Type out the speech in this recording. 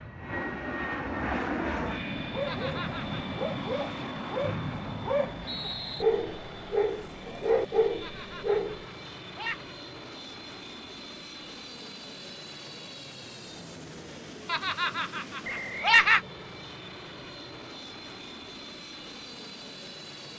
(no speech)